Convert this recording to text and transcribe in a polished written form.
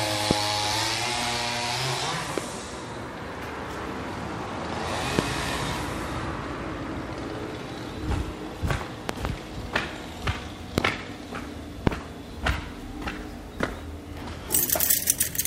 (no speech)